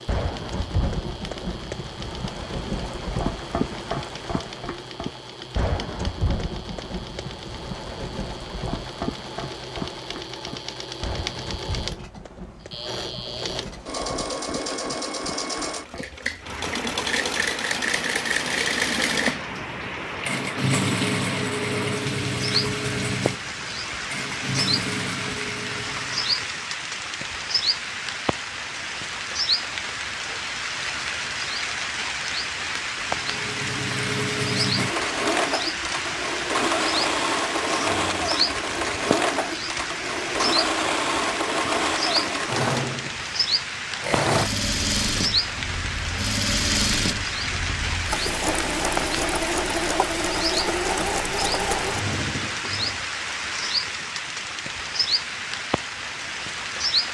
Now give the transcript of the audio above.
(no speech)